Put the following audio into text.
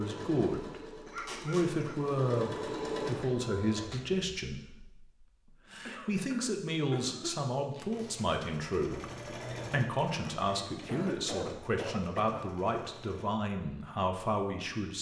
was good, or if it were also his digestion. Methinks at meals some odd thoughts might intrude, and conscience ask a curious sort of question about the right divine, how far we should